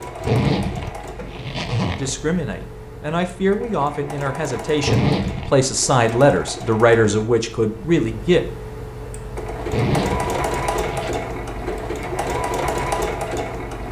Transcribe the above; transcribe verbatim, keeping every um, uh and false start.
discriminate. And I fear we often, in our hesitation, place aside letters, the writers of which could really get.